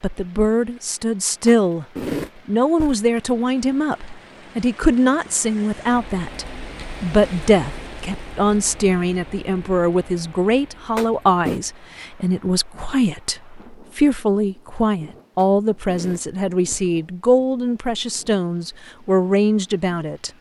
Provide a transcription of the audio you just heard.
But the bird stood still. No one was there to wind him up, and he could not sing without that. But Death kept on staring at the emperor with his great hollow eyes, and it was quiet, fearfully quiet. All the presents it had received, gold and precious stones, were ranged about it.